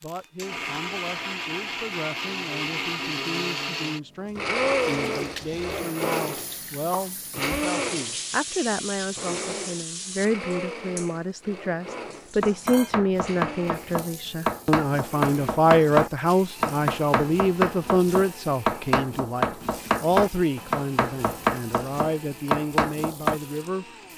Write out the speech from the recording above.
but his convalescence is progressing, and if he continues to gain strength in 8 days from now, well, we shall see. After that, my aunt also came in, very beautifully and modestly dressed, but they seemed to me as nothing after Alicia. When I find a fire at the house, I shall believe that the thunder itself came to life. All three climbed the bank and arrived at the angle made by the river